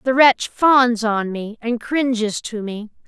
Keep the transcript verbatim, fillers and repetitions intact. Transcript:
The wretch fawns on me and cringes to me.